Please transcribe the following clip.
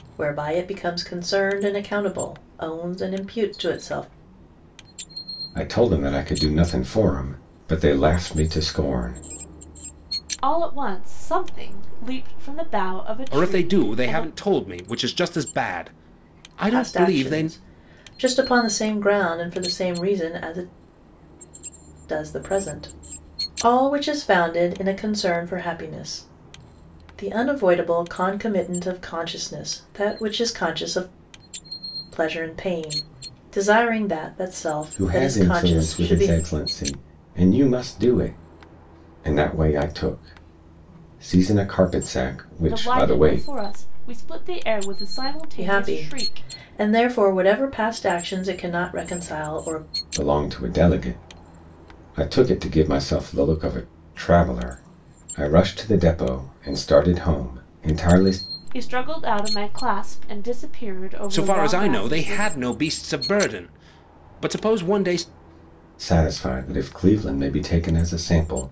whereby it becomes concerned and accountable, owns and imputes to itself. I told them that I could do nothing for them, but they laughed me to scorn. All at once, something leaped from the bough of a tree. Or if they do, they haven't told me, which is just as bad. I don't believe they... Just upon the same ground and for the same reason as it does the present. All which is founded in a concern for happiness. The unavoidable concomitant of consciousness, that which is conscious of pleasure and pain, desiring that self who has influence with its excellency, and you must do it. And that way I took. Seizing a carpet sack, which, by the way, before us, we split the air with a simultaneous shriek. And therefore whatever past actions it cannot reconcile or belong to a delegate. I took it to give myself the look of a traveler. I rushed to the depot and started home, entirely... He struggled out of my clasp and disappeared over... So far as I know, they had no beasts of burden. But suppose one day... Satisfied that if Cleveland may be taken as a sample,